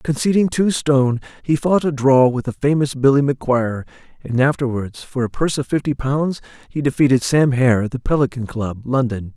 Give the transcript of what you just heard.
Conceding 2 stone, he fought a draw with the famous Billy McGuire, and afterwards, for a purse of £50, he defeated Sam Hare at the Pelican Club, London.